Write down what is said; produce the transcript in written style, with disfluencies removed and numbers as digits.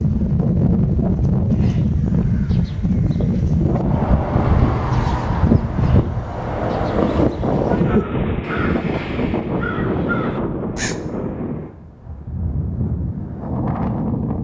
(no speech)